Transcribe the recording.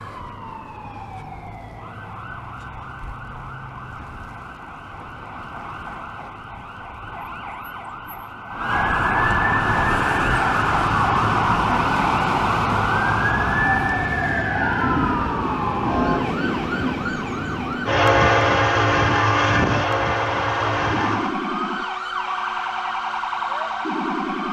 (no speech)